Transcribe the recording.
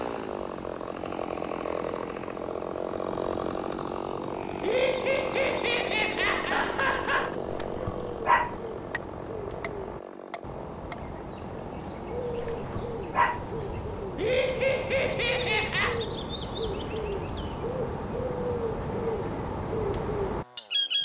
(no speech)